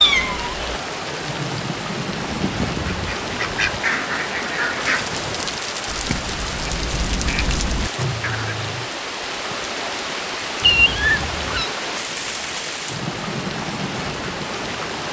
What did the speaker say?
(no speech)